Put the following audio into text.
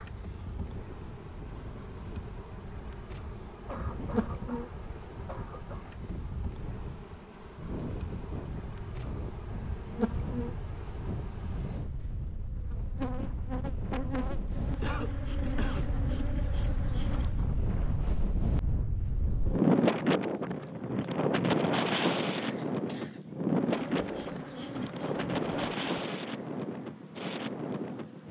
(no speech)